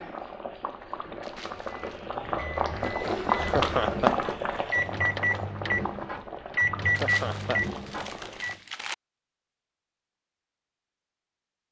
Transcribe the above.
(no speech)